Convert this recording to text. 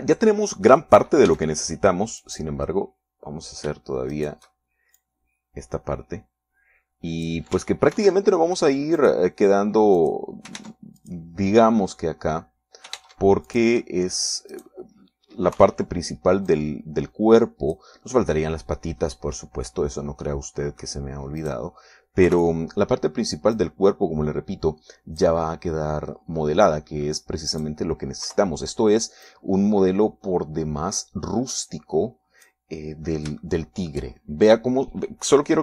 Ya tenemos gran parte de lo que necesitamos, sin embargo, vamos a hacer todavía esta parte. Y pues que prácticamente nos vamos a ir quedando, digamos que acá, porque es la parte principal del cuerpo. Nos faltarían las patitas, por supuesto, eso no crea usted que se me ha olvidado. Pero la parte principal del cuerpo, como le repito, ya va a quedar modelada, que es precisamente lo que necesitamos. Esto es un modelo por demás rústico del tigre. Vea cómo, solo quiero